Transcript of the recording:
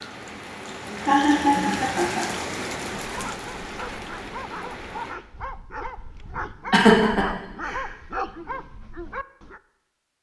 (no speech)